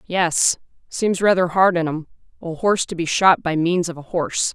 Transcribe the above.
Yes, seems rather hard in 'em. A horse to be shot by means of a horse.